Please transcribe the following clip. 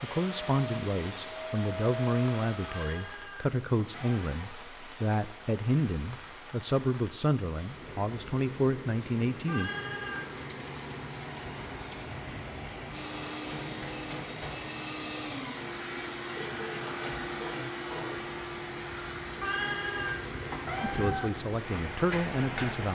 The correspondent writes from the Dove Marine Laboratory, Cuttercoats, England, that at Hindon, a suburb of Sunderland, August 24, 1918, meticulously selecting a turtle and a piece of